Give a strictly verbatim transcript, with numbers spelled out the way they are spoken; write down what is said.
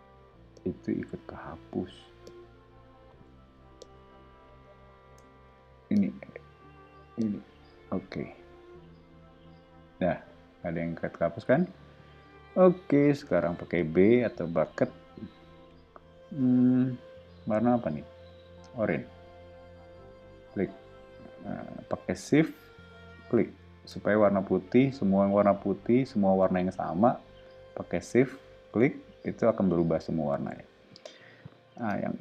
itu ikut kehapus. Ini, ini, oke. Okay. Nah, ada yang ikut kehapus kan? Oke, okay, sekarang pakai B atau bucket. Hmm, warna apa nih? Orange. Klik. Nah, pakai shift, klik supaya warna putih, semua warna putih, semua warna yang sama. Pakai shift, klik, itu akan berubah semua warnanya. Nah, yang